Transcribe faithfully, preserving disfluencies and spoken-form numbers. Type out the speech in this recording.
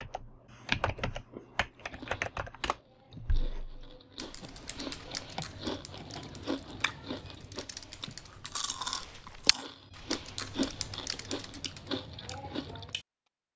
(no speech)